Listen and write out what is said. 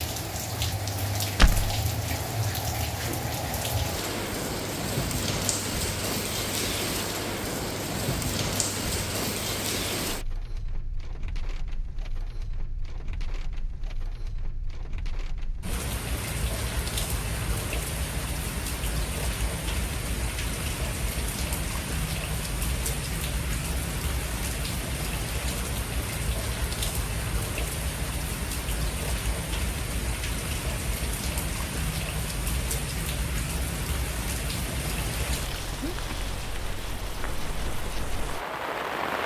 (no speech)